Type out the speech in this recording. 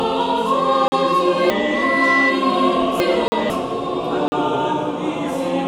(no speech)